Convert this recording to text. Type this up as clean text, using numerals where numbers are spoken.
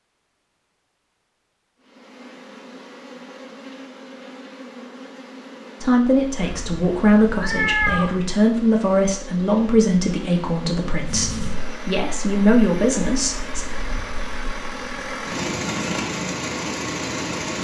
Time than it takes to walk round the cottage, they had returned from the forest and Long presented the acorn to the prince. "Yes, you know your business."